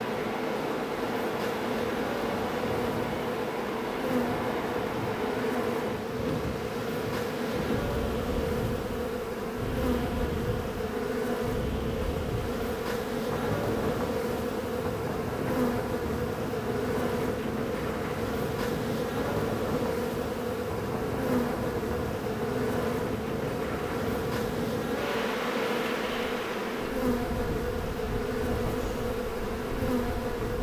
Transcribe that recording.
(no speech)